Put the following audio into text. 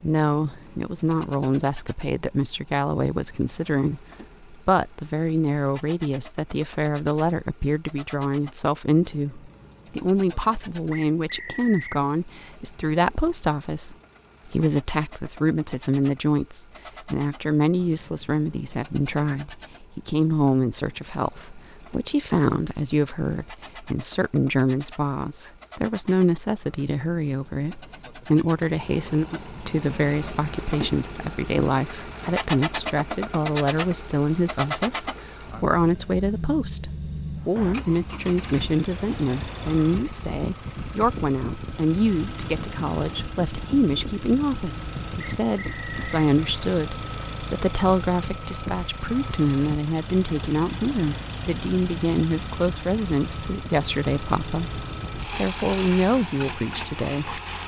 No, it was not Roland's escapade that Mr. Galloway was considering, but the very narrow radius that the affair of the letter appeared to be drawing itself into. The only possible way in which it can have gone is through that post office. He was attacked with rheumatism in the joints, and after many useless remedies had been tried, he came home in search of health, which he found, as you have heard, in certain German spas. There was no necessity to hurry over it, in order to hasten to the various occupations of everyday life. Had it been extracted while the letter was still in his office, or on its way to the post, or in its transmission to Ventnor? Then you say York went out, and you, to get to college, left Hamish keeping office. He said, as I understood, that the telegraphic dispatch proved to him that it had been taken out here. The dean began his close residence yesterday, Papa. Therefore we know he will preach today.